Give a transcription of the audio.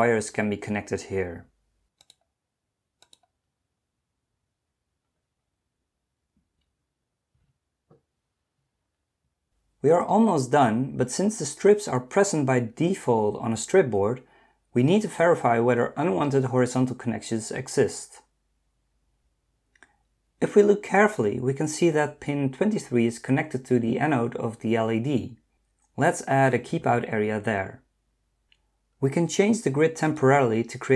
Wires can be connected here. We are almost done, but since the strips are present by default on a strip board, we need to verify whether unwanted horizontal connections exist. If we look carefully, we can see that pin 23 is connected to the anode of the LED. Let's add a keep out area there. We can change the grid temporarily to create